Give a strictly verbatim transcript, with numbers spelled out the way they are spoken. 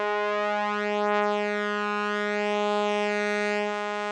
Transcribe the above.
(no speech)